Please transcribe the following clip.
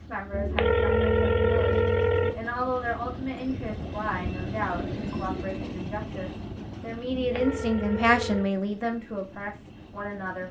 members had sentiments of humility, and although their ultimate interests lie, no doubt, in cooperation and justice, their immediate instinct and passion may lead them to oppress one another